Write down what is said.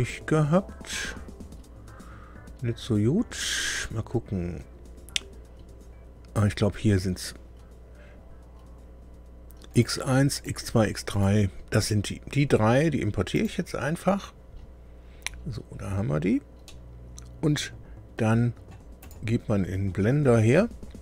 Ich gehabt. Nicht so gut. Mal gucken. Ah, ich glaube, hier sind es X1, X2, X3. Das sind die drei, die importiere ich jetzt einfach. So, da haben wir die. Und dann geht man in Blender her